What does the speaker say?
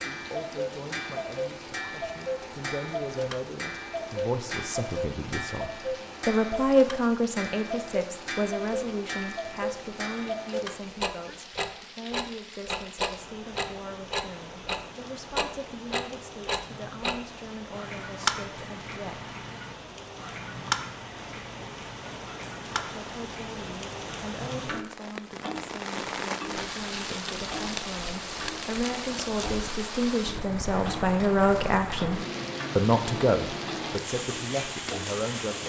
He also joined my enemies to crush me, condemn me as a murderer. Her voice was suffocating with sobs. The reply of Congress on April 6th was a resolution passed with only a few dissenting votes, declaring the existence of a state of war with Germany. The response of the United States to the ominous German order was swift as jet. Chateau Thierry, an early transformed garrison of the Germans into the French lines, American soldiers distinguished themselves by heroic action. But not to go, but said that he left it to her own judgment.